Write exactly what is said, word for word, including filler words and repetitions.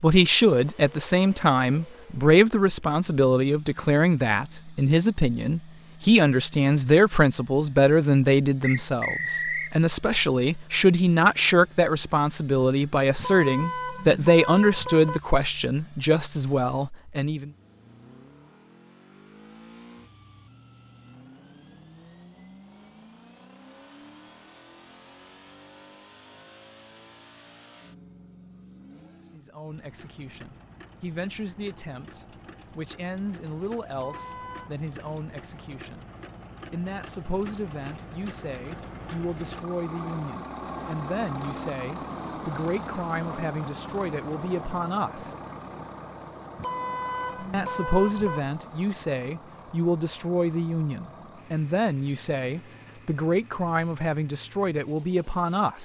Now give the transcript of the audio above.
But he should, at the same time, brave the responsibility of declaring that, in his opinion, he understands their principles better than they did themselves. And especially should he not shirk that responsibility by asserting that they understood the question just as well and even his own execution. He ventures the attempt, which ends in little else than his own execution. In that supposed event, you say, you will destroy the Union. And then, you say, the great crime of having destroyed it will be upon us. In that supposed event, you say, you will destroy the Union. And then, you say, the great crime of having destroyed it will be upon us.